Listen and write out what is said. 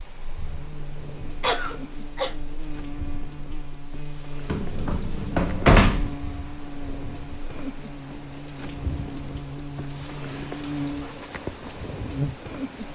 (no speech)